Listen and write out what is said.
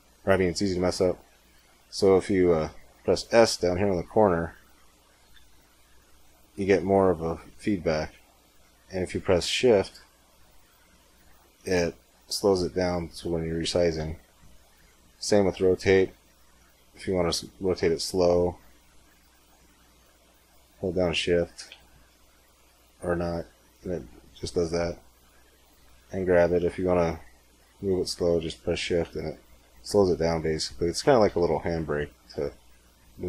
Or I mean, it's easy to mess up. So if you press S down here in the corner, you get more of a feedback. And if you press Shift, it slows it down to when you're resizing. Same with rotate. If you want to rotate it slow, hold down Shift or not, and it just does that. And grab it. If you want to move it slow, just press Shift and it slows it down basically. It's kind of like a little handbrake to